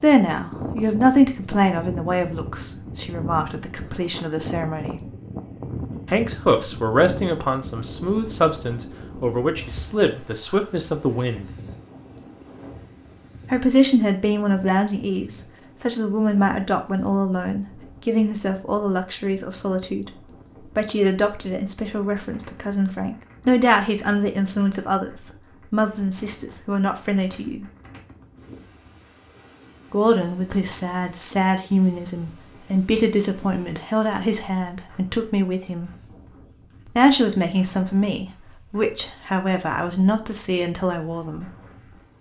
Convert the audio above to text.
"There now, you have nothing to complain of in the way of looks," she remarked at the completion of the ceremony. Hank's hoofs were resting upon some smooth substance over which he slid with the swiftness of the wind. Her position had been one of lounging ease, such as a woman might adopt when all alone, giving herself all the luxuries of solitude. But she had adopted it in special reference to Cousin Frank. No doubt he's under the influence of others, mothers and sisters, who are not friendly to you. Gordon, with his sad, sad humanism and bitter disappointment, held out his hand and took me with him. Now she was making some for me, which, however, I was not to see until I wore them.